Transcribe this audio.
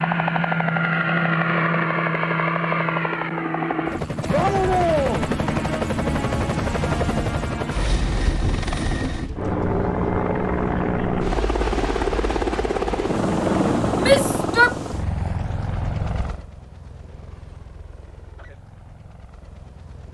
(no speech)